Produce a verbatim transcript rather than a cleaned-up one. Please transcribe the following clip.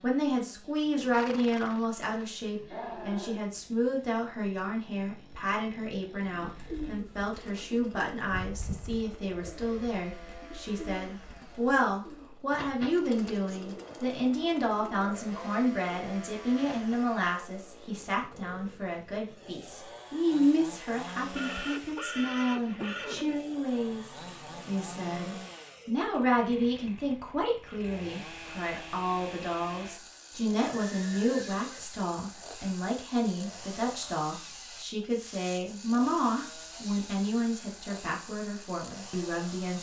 When they had squeezed Raggedy Ann almost out of shape, and she had smoothed out her yarn hair, patted her apron out, and felt her shoe button eyes to see if they were still there, she said, "Well, what have you been doing?" The Indian doll found some corn bread, and dipping it in the molasses, he sat down for a good feast. "We miss her happy, perfect smile and her cheery ways," he said. "Now Raggedy can think quite clearly!" cried all the dolls. Jeanette was a new wax doll, and like Henny, the Dutch doll, she could say "Mama" when anyone tipped her backward or forward. She rubbed against